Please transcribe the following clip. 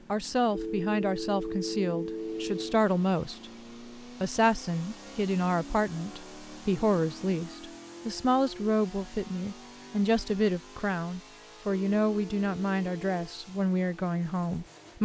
Our self behind our self concealed should startle most. Assassin hid in our apartment, be horrors least. The smallest robe will fit me, and just a bit of crown, for you know we do not mind our dress when we are going home.